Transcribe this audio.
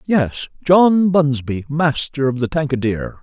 Yes, John Bunsby, master of the Tankadere.